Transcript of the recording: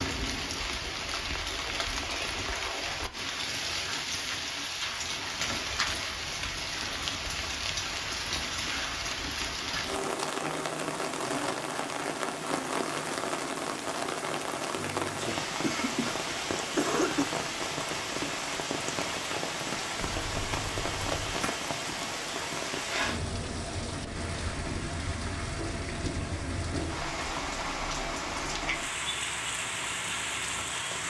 (no speech)